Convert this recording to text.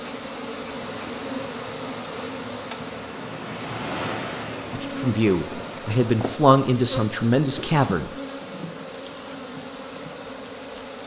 From view, I had been flung into some tremendous cavern.